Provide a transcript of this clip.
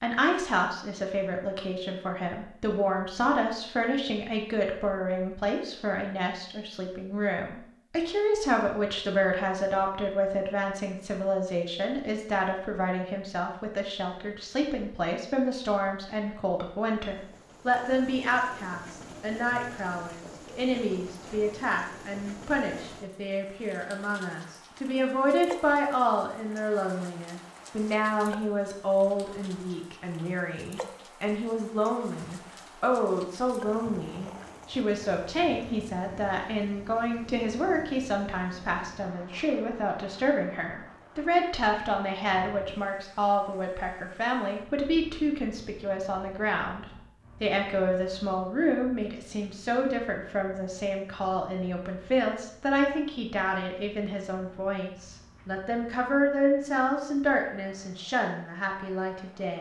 An ice house is a favorite location for him, the warm sawdust furnishing a good burrowing place for a nest or sleeping room. A curious habit which the bird has adopted with advancing civilization is that of providing himself with a sheltered sleeping place from the storms and cold of winter. Let them be outcasts and night prowlers, enemies to be attacked and punished if they appear among us, to be avoided by all in their loneliness. But now he was old and weak and weary, and he was lonely. Oh, so lonely. She was so tame, he said, that in going to his work he sometimes passed under the tree without disturbing her. The red tuft on the head, which marks all the woodpecker family, would be too conspicuous on the ground. The echo of the small room made it seem so different from the same call in the open fields that I think he doubted even his own voice. Let them cover themselves in darkness and shun the happy light of day.